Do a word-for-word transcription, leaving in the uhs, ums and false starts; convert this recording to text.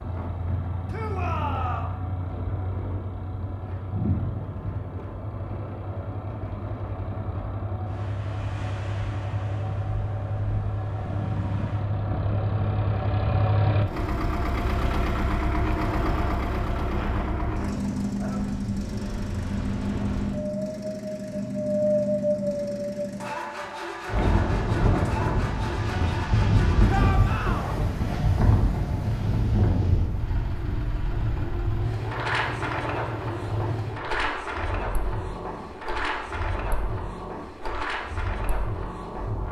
(no speech)